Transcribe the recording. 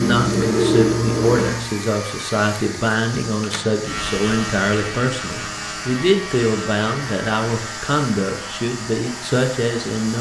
not consider the ordinances of society binding on a subject so entirely personal. We did feel bound that our conduct should be such as in no